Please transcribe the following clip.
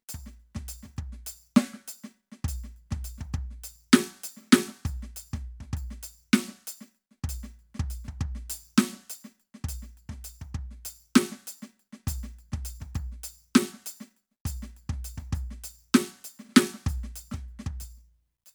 (no speech)